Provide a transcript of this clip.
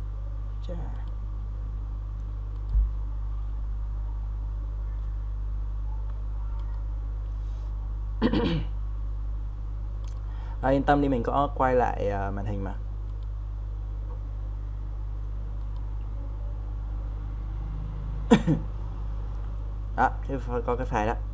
자, yên tâm đi, mình có quay lại màn hình mà. Đó, có cái file đó.